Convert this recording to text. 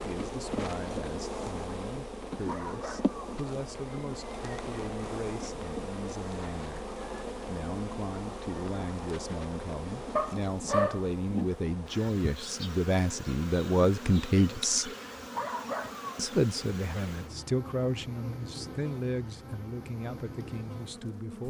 He is described as kind, courteous, possessed of the most captivating grace and ease of manner, now inclined to languorous melancholy, now scintillating with a joyous vivacity that was contagious. Said the hermit, still crouching on his thin legs and looking up at the king who stood before